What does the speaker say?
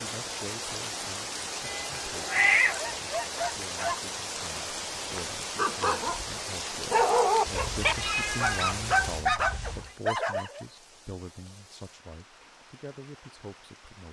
Force matches, pillaging, and such like, together with his hopes of promotion.